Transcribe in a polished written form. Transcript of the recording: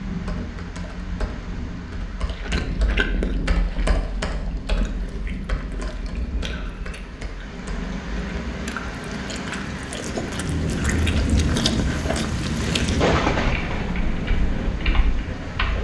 (no speech)